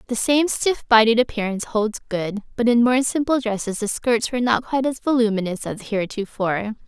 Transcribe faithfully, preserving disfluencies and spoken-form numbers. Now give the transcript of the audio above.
The same stiff-bodied appearance holds good, but in more simple dresses the skirts were not quite as voluminous as heretofore.